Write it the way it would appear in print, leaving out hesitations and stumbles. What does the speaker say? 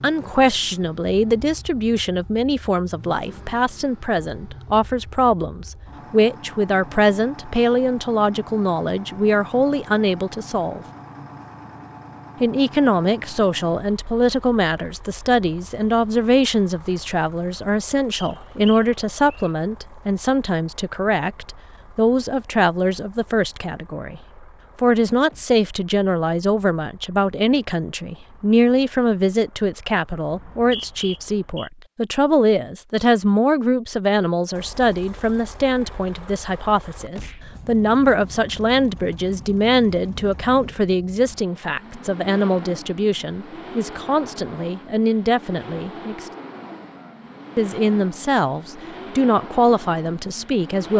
Unquestionably, the distribution of many forms of life, past and present, offers problems which, with our present paleontological knowledge, we are wholly unable to solve. In economic, social, and political matters, the studies and observations of these travelers are essential in order to supplement, and sometimes to correct, those of travelers of the first category. For it is not safe to generalize overmuch about any country merely from a visit to its capital or its chief seaport. The trouble is that as more groups of animals are studied from the standpoint of this hypothesis, the number of such land bridges demanded to account for the existing facts of animal distribution is constantly and indefinitely in themselves do not qualify them to speak, as will